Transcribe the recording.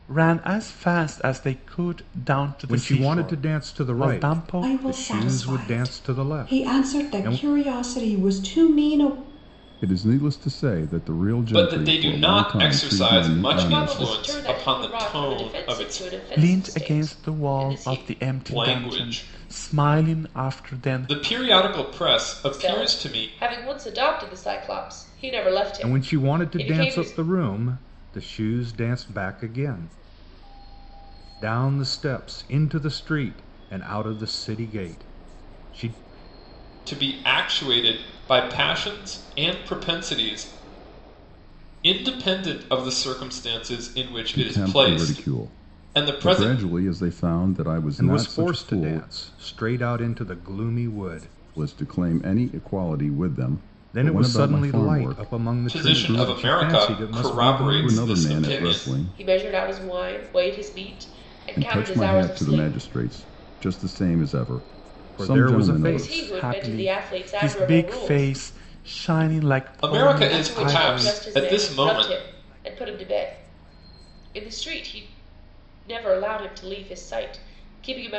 ran as fast as they could down to the seashore. When she wanted to dance to the right, the shoes would dance to the left. He answered that curiosity was too mean a... It is needless to say that the real gentry... But that they do not exercise much influence upon the tone of its... Leaned against the wall of the empty dungeon, smiling after them. The periodical press appears to me... Having once adopted the Cyclops, he never left him. And when she wanted to dance up the room, the shoes danced back again. Down the steps, into the street, and out of the city gate. She... To be actuated by passions and propensities independent of the circumstances in which it is placed. Ridicule. And the present... Gradually, as they found that I was and not was forced to dance straight out into the gloomy wood, was to claim any equality with them. Then it was suddenly light up among the trees. Position of America corroborates this opinion. He measured out his wine, weighed his meat, and counted his hours of sleep. To the magistrates, just the same as ever. For there was a face, happily, his big face shining like... America is perhaps, at this moment... and put him to bed. In the street, he never allowed him to leave his sight, keeping him